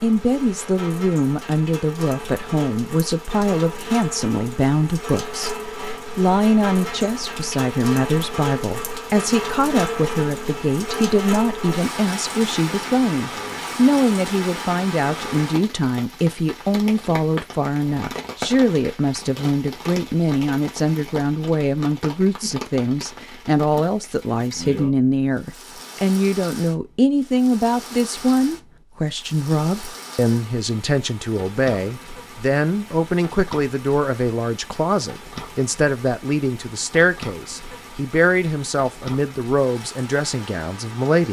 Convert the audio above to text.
In Betty's little room under the roof at home was a pile of handsomely bound books. Lying on a chest beside her mother's Bible. As he caught up with her at the gate, he did not even ask where she was going, knowing that he would find out in due time if he only followed far enough. Surely it must have learned a great many on its underground way among the roots of things and all else that lies hidden in the earth. "And you don't know anything about this one?" questioned Rob. In his intention to obey, then opening quickly the door of a large closet, instead of that leading to the staircase, he buried himself amid the robes and dressing gowns of Milady.